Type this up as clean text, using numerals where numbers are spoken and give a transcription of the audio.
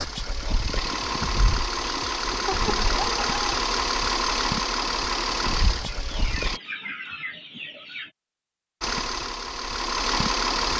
(no speech)